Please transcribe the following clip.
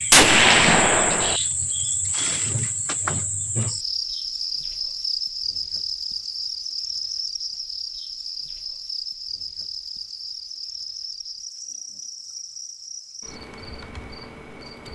(no speech)